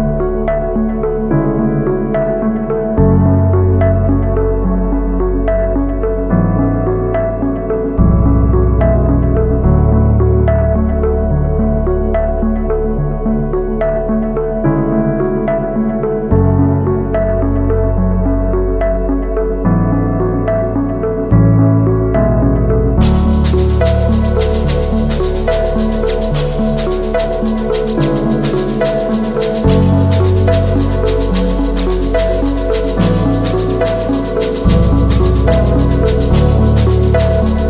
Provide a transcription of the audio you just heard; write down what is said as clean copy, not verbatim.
(no speech)